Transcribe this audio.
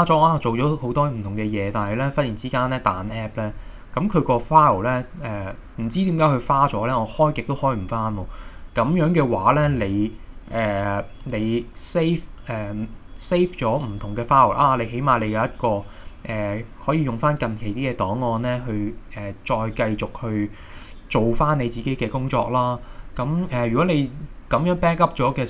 咗啊，做咗好多唔同嘅嘢，但係咧忽然之間咧彈 app 咧，咁佢個 file 咧唔知點解佢花咗咧，我開極都開唔翻喎。咁樣嘅話咧，你 save 咗唔同嘅 file 啊，你起碼你有一個可以用翻近期啲嘅檔案咧去再繼續去做翻你自己嘅工作啦。咁如果你咁樣 backup 咗嘅